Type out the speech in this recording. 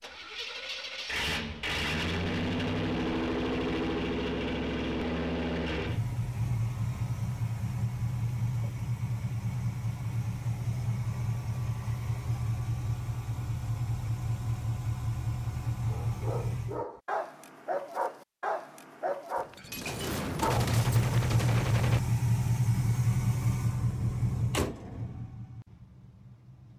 (no speech)